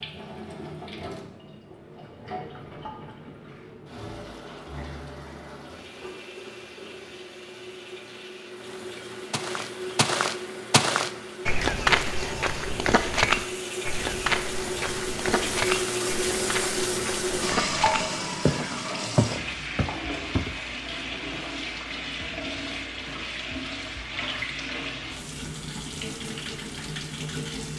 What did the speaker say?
(no speech)